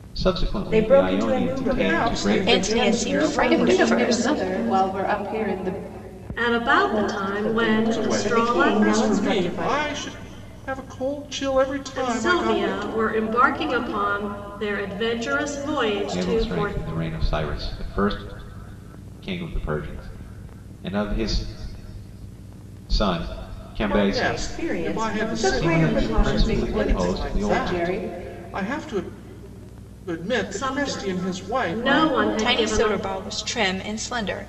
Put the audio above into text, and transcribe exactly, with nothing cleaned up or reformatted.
Subsequently, they broke into a new house. Anthony seemed frightened at first. While we're up here in the... At about the time when the straw was constructed. I should have a cold chill every time. And Sylvia were embarking upon their adventurous voyage to Port... in the reign of Cyrus, the first king of the Persians, and of his son, Cambyses. Oh, yes. Experience. If I had the same principally composed of the old Jerry. I have to admit that Christy and his wife... No one Tiny Soderbar was trim and slender,